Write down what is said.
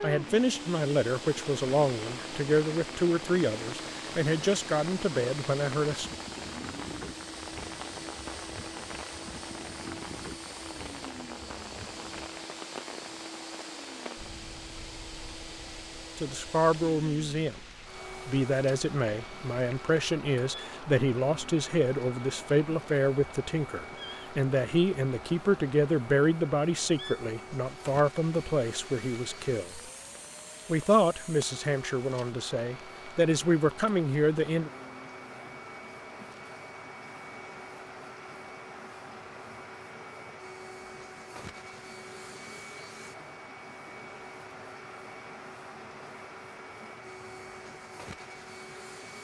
I had finished my letter, which was a long one, together with 2 or 3 others, and had just gotten to bed when I heard a to the Scarborough Museum. Be that as it may, my impression is that he lost his head over this fatal affair with the tinker, and that he and the keeper together buried the body secretly, not far from the place where he was killed. We thought, Mrs. Hampshire went on to say, that as we were coming here the